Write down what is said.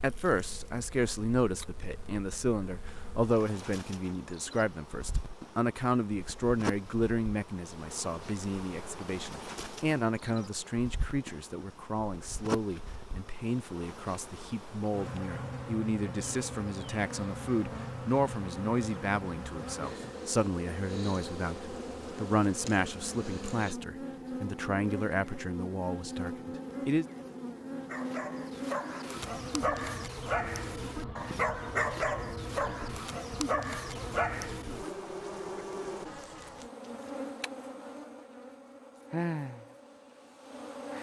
At first, I scarcely noticed the pit and the cylinder, although it has been convenient to describe them first, on account of the extraordinary glittering mechanism I saw busy in the excavation, and on account of the strange creatures that were crawling slowly and painfully across the heaped mold near him. He would neither desist from his attacks on the food, nor from his noisy babbling to himself. Suddenly I heard a noise without. The run and smash of slipping plaster, and the triangular aperture in the wall was darkened. It is...